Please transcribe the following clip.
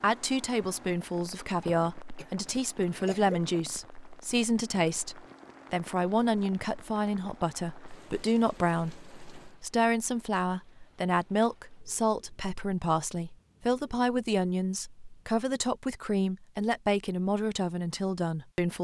Add 2 tablespoonfuls of caviar and a teaspoonful of lemon juice. Season to taste. Then fry 1 onion cut fine in hot butter, but do not brown. Stir in some flour, then add milk, salt, pepper and parsley. Fill the pie with the onions, cover the top with cream and let bake in a moderate oven until done.